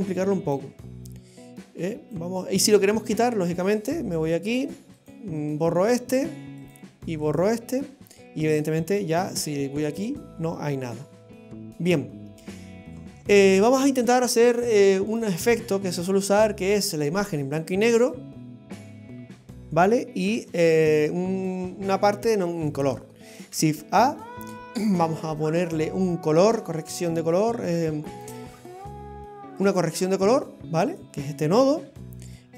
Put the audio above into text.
explicarlo un poco. Y si lo queremos quitar, lógicamente, me voy aquí, borro este y borro este. Y evidentemente ya si voy aquí no hay nada. Bien, vamos a intentar hacer un efecto que se suele usar, que es la imagen en blanco y negro, ¿vale? Y una parte en color. Shift A, vamos a ponerle un color, corrección de color, una corrección de color, ¿vale? Que es este nodo.